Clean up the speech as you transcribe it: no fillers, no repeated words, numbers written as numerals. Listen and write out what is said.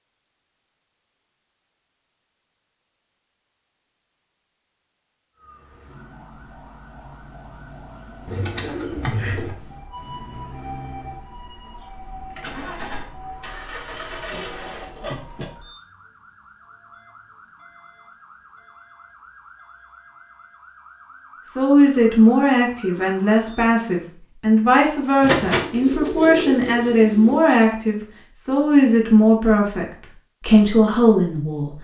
So is it more active and less passive, and vice versa, in proportion as it is more active, so is it more perfect. Came to a hole in the wall,